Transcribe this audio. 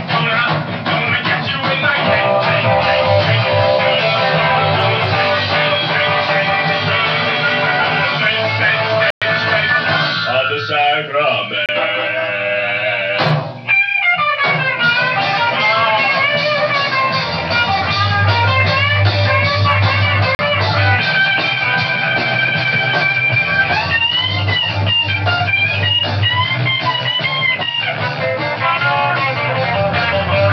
(no speech)